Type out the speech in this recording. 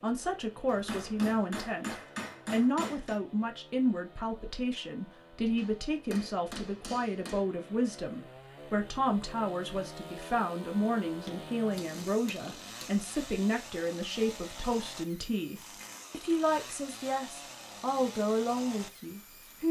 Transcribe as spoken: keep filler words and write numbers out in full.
On such a course was he now intent, and not without much inward palpitation did he betake himself to the quiet abode of wisdom, where Tom Towers was to be found o' mornings inhaling ambrosia and sipping nectar in the shape of toast and tea. "If you like," says the ass, "I'll go along with you."